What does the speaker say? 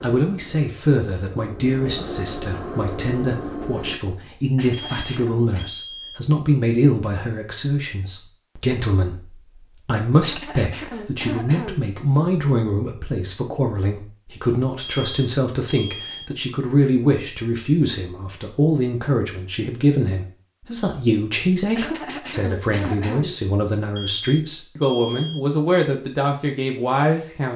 I will only say further that my dearest sister, my tender, watchful, indefatigable nurse, has not been made ill by her exertions. Gentlemen, I must beg that you will not make my drawing-room a place for quarrelling. He could not trust himself to think that she could really wish to refuse him after all the encouragement she had given him. "Is that you, Cheesacre?" said a friendly voice in one of the narrow streets. The woman was aware that the doctor gave wise counsel